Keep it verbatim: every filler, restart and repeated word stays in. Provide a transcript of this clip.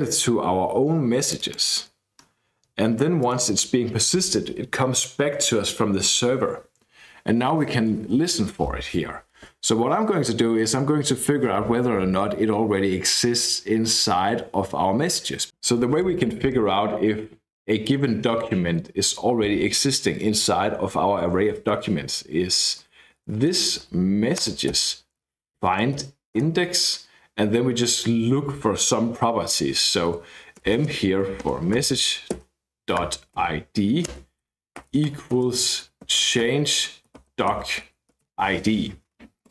to our own messages. And then once it's being persisted, it comes back to us from the server. And now we can listen for it here. So what I'm going to do is I'm going to figure out whether or not it already exists inside of our messages. So the way we can figure out if a given document is already existing inside of our array of documents is this messages find index, and then we just look for some properties. So M here for message dot I D equals change doc I D.